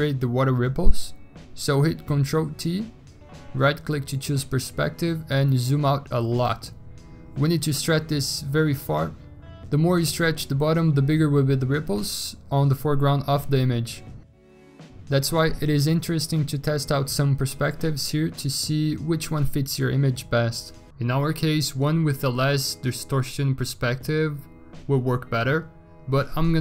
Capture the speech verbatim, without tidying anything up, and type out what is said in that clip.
the water ripples. So hit control T, right click to choose perspective and zoom out a lot. We need to stretch this very far. The more you stretch the bottom, the bigger will be the ripples on the foreground of the image. That's why it is interesting to test out some perspectives here to see which one fits your image best. In our case, one with a less distortion perspective will work better, but I'm gonna